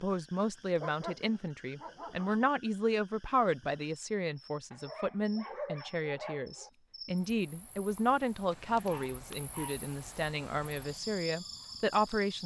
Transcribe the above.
composed mostly of mounted infantry, and were not easily overpowered by the Assyrian forces of footmen and charioteers. Indeed, it was not until cavalry was included in the standing army of Assyria that operations